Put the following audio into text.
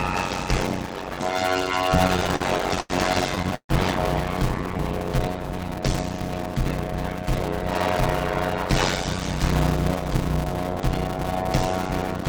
(no speech)